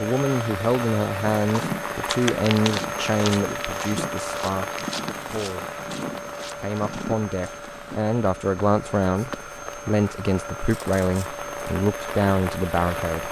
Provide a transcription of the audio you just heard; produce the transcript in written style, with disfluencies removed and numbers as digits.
The woman who held in her hands the 2 ends of the chain that would produce the spark cord came up upon deck, and, after a glance round, leant against the poop railing and looked down into the barricade.